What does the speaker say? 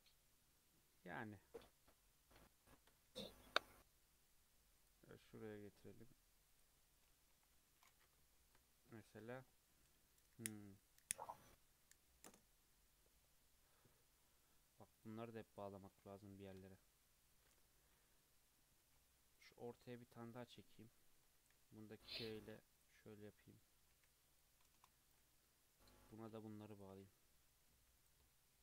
Yani. Şuraya getirelim. Mesela. Bak bunları da hep bağlamak lazım bir yerlere. Şu ortaya bir tane daha çekeyim. Bundaki şeyle şöyle yapayım. Buna da bunları bağlayayım.